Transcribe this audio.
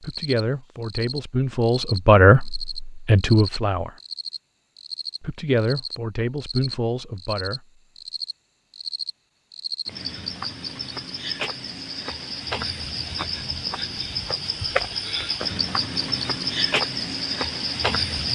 Cook together 4 tablespoonfuls of butter and 2 of flour. Cook together 4 tablespoonfuls of butter